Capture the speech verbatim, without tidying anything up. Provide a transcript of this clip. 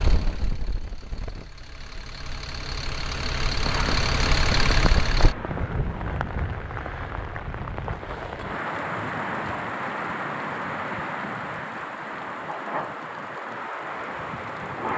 (no speech)